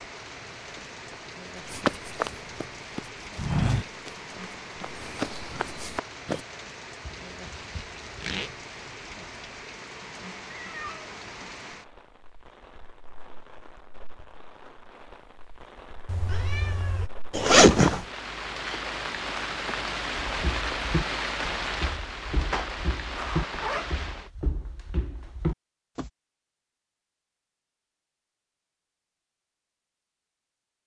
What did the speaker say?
(no speech)